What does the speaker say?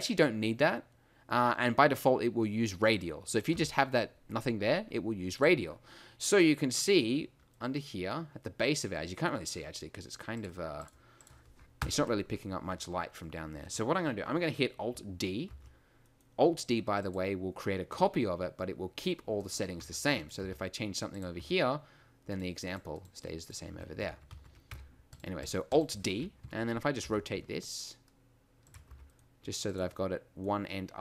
actually don't need that. And by default, it will use radial. So if you just have that nothing there, it will use radial. So you can see under here at the base of ours, you can't really see actually because it's kind of, it's not really picking up much light from down there. So what I'm going to do, I'm going to hit Alt-D. Alt-D, by the way, will create a copy of it, but it will keep all the settings the same. So that if I change something over here, then the example stays the same over there. Anyway, so Alt-D, and then if I just rotate this, just so that I've got it one end